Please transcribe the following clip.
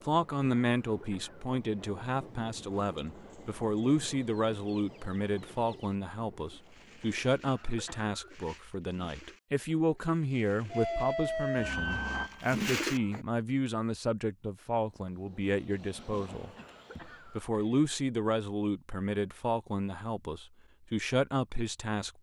Clock on the mantelpiece pointed to 11:30 before Lucy the Resolute permitted Falkland the Helpless to shut up his task book for the night. If you will come here, with Papa's permission, after tea, my views on the subject of Falkland will be at your disposal. Before Lucy the Resolute permitted Falkland the Helpless to shut up his task